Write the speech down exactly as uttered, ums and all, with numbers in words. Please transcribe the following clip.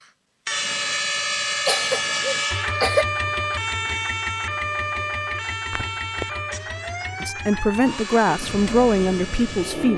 and prevent the grass from growing under people's feet.